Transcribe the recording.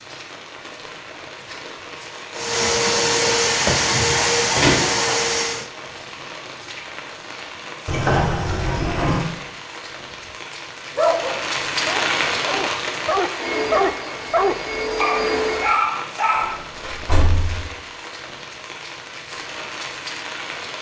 (no speech)